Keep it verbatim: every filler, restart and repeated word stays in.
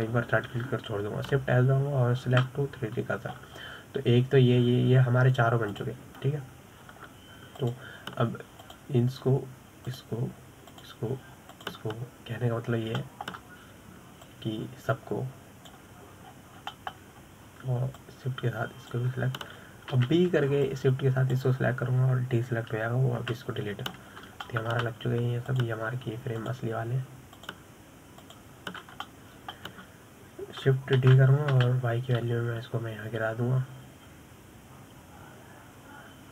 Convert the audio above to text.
एक बार right click कर छोड़ दूँगा, शिफ्ट एस दूँगा और select to three D cursor. तो एक तो ये ये ये हमारे चारों बन चुके, ठीक है। तो अब इसको इसको इसको इसको कहने का मतलब ये है कि सबको और शिफ्ट के साथ इसको भी सिलेक्ट, अब बी करके शिफ्ट के साथ इसको सिलेक्ट करूँगा और डी सिलेक्ट हो जाएगा वो, अब इसको डिलीट। तो हमारा लग चुके हैं ये सब, ये हमारे की फ्रेम असली वाले। शिफ्ट डी करूँगा और वाई की वैल्यू में इसको मैं यहाँ गिरा दूँगा।